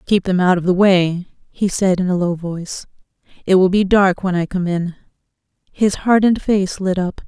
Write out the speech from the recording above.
"Keep them out of the way," he said in a low voice. "It will be dark when I come in." His hardened face lit up,